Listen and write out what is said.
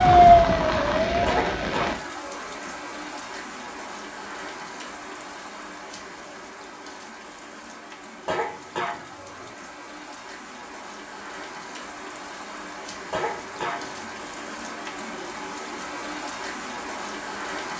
(no speech)